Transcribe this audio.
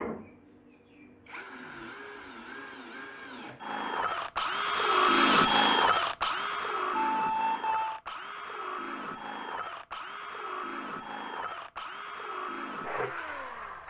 (no speech)